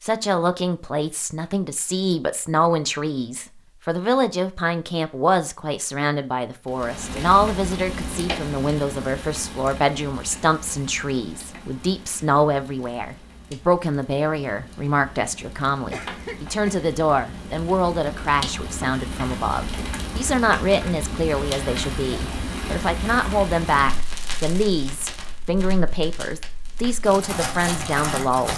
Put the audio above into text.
Such a looking place, nothing to see but snow and trees. For the village of Pine Camp was quite surrounded by the forest, and all the visitor could see from the windows of her first-floor bedroom were stumps and trees, with deep snow everywhere. "You've broken the barrier," remarked Esther calmly. He turned to the door, then whirled at a crash which sounded from above. "These are not written as clearly as they should be, but if I cannot hold them back, then these," fingering the papers, "these go to the friends down below.